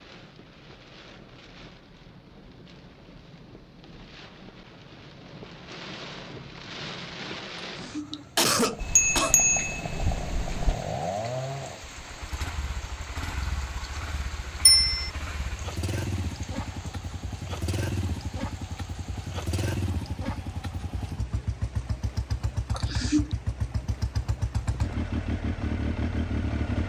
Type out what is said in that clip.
(no speech)